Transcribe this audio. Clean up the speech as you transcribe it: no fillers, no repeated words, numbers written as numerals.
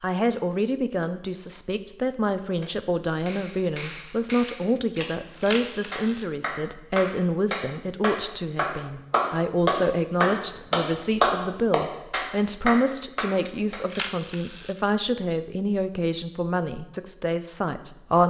I had already begun to suspect that my friendship for Diana Vernon was not altogether so disinterested as in wisdom it ought to have been. I also acknowledged the receipt of the bill, and promised to make use of the contents if I should have any occasion for money 6 days' sight. On